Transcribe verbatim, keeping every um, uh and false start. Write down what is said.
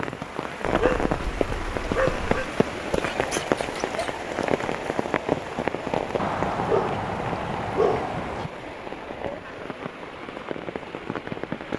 (no speech)